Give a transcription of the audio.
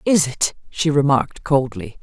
"Is it?" she remarked coldly.